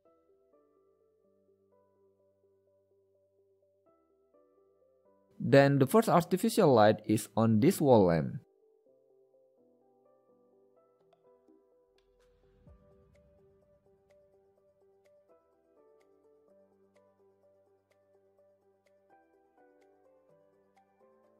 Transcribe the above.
Then the first artificial light is on this wall lamp.